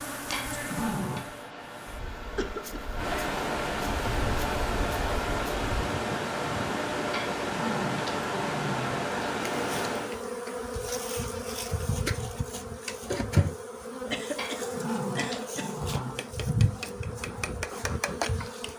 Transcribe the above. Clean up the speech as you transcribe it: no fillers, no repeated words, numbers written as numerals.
(no speech)